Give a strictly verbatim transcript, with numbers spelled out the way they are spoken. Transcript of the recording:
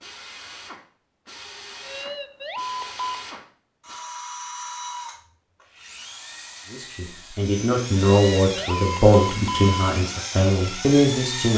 And did not know what was the bond between her and Safemo. Anyway, this